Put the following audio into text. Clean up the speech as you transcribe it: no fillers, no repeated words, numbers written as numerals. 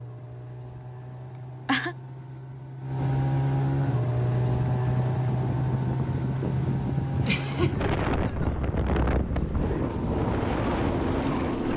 (no speech)